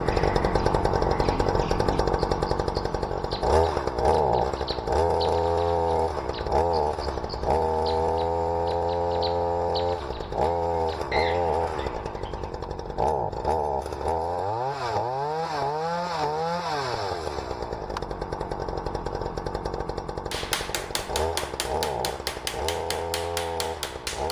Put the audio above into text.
(no speech)